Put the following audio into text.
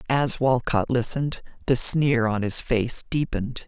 As Walcott listened, the sneer on his face deepened.